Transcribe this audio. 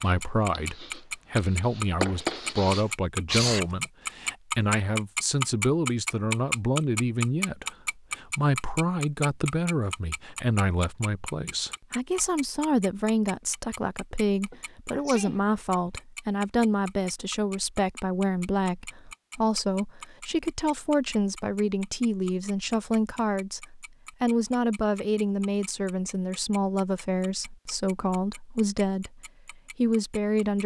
my pride. Heaven help me, I was brought up like a gentleman, and I have sensibilities that are not blunted even yet. My pride got the better of me, and I left my place. I guess I'm sorry that Vrain got stuck like a pig, but it wasn't my fault, and I've done my best to show respect by wearing black. Also, she could tell fortunes by reading tea leaves and shuffling cards, and was not above aiding the maidservants in their small love affairs, so-called, was dead. He was buried under